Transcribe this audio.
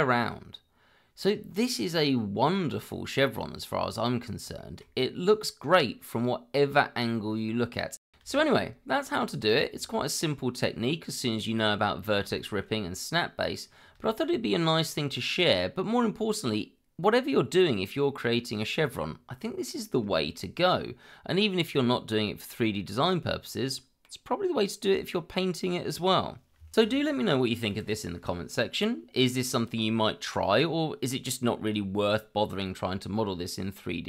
around. So this is a wonderful chevron as far as I'm concerned. It looks great from whatever angle you look at. So anyway, that's how to do it. It's quite a simple technique as soon as you know about vertex ripping and snap base, but I thought it'd be a nice thing to share. But more importantly, whatever you're doing, if you're creating a chevron, I think this is the way to go. And even if you're not doing it for 3D design purposes, it's probably the way to do it if you're painting it as well. So do let me know what you think of this in the comments section. Is this something you might try, or is it just not really worth bothering trying to model this in 3D?